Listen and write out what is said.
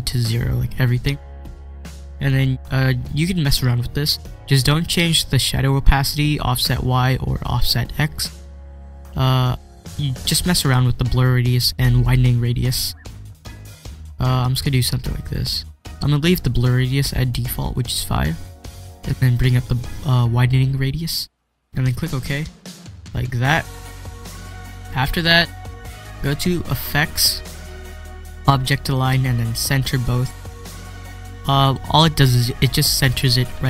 to 0, like everything. And then you can mess around with this. Just don't change the shadow opacity, offset Y or offset X. You just mess around with the blur radius and widening radius. I'm just gonna do something like this. I'm gonna leave the blur radius at default, which is 5, and then bring up the widening radius, and then click OK, like that. After that, go to Effects, Object Align, and then center both. All it does is it just centers it right